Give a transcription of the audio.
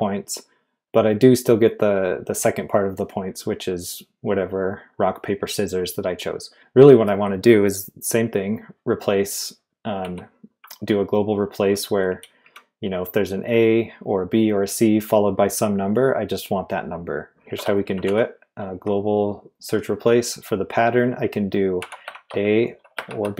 points, but I do still get the second part of the points, which is whatever rock, paper, scissors that I chose. Really what I want to do is same thing, replace, do a global replace where, you know, if there's an A or a B or a C followed by some number, I just want that number. Here's how we can do it. Global search replace. For the pattern, I can do A or B